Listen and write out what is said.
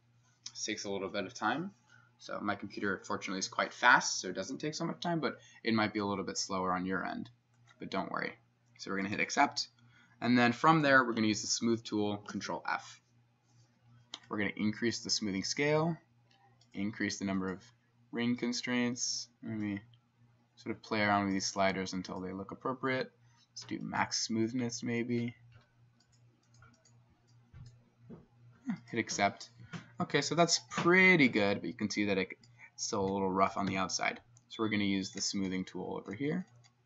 This takes a little bit of time. So my computer, fortunately, is quite fast, so it doesn't take so much time, but it might be a little bit slower on your end. But don't worry. So we're going to hit accept. And then from there, we're going to use the smooth tool, Control F. We're going to increase the smoothing scale, increase the number of ring constraints. Maybe sort of play around with these sliders until they look appropriate. Let's do max smoothness maybe. Hit accept. Okay, so that's pretty good, but you can see that it's still a little rough on the outside. So we're going to use the smoothing tool over here.